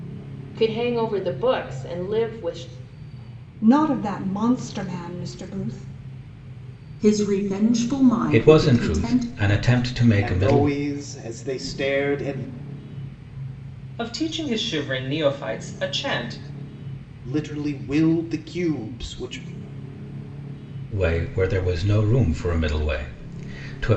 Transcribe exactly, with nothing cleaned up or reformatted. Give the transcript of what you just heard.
could hang over the books and live with... Not of that monster man, Mister Booth. His revengeful mind... It was in truth an attempt to make and a middle... always, as they stared and... of teaching his shivering neophytes a chant. Literally willed the cubes, which... way where there was no room for a middle way.